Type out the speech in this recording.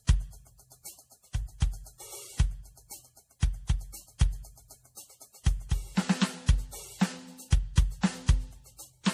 (no speech)